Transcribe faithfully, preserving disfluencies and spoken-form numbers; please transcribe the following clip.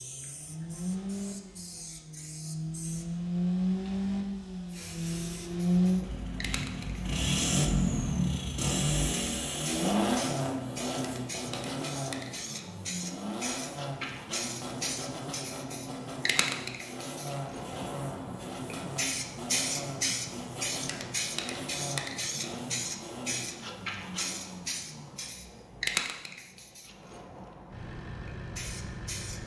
(no speech)